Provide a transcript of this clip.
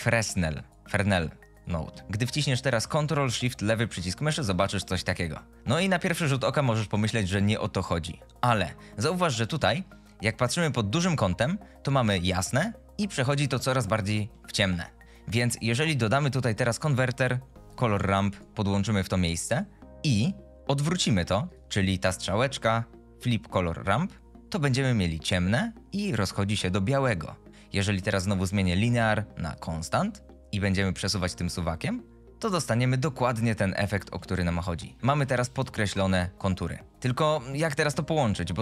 Fresnel Note. Gdy wciśniesz teraz Ctrl, Shift, lewy przycisk myszy, zobaczysz coś takiego. No i na pierwszy rzut oka możesz pomyśleć, że nie o to chodzi. Ale zauważ, że tutaj, jak patrzymy pod dużym kątem, to mamy jasne i przechodzi to coraz bardziej w ciemne. Więc jeżeli dodamy tutaj teraz konwerter, color ramp, podłączymy w to miejsce i odwrócimy to, czyli ta strzałeczka, flip color ramp, to będziemy mieli ciemne i rozchodzi się do białego. Jeżeli teraz znowu zmienię linear na constant i będziemy przesuwać tym suwakiem, to dostaniemy dokładnie ten efekt, o który nam chodzi. Mamy teraz podkreślone kontury. Tylko jak teraz to połączyć? Bo